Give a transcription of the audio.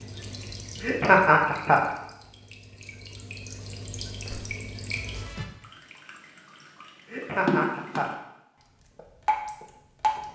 (no speech)